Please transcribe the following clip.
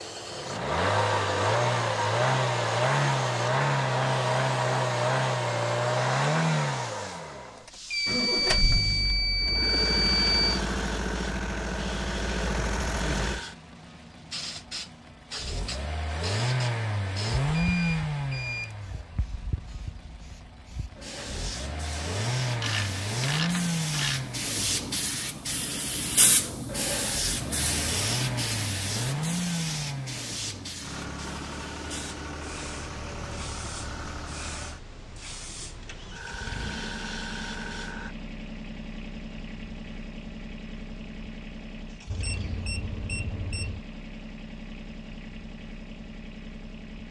(no speech)